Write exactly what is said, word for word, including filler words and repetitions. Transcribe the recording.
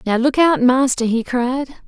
"Now look out, master," he cried.